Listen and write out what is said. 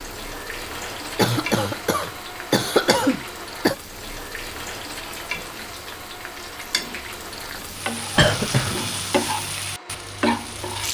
(no speech)